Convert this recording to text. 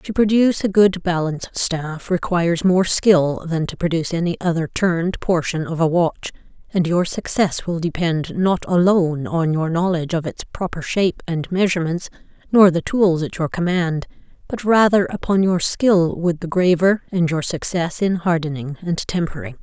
To produce a good balanced staff requires more skill than to produce any other turned portion of a watch, and your success will depend not alone on your knowledge of its proper shape and measurements, nor the tools at your command, but rather upon your skill with the graver and your success in hardening and tempering.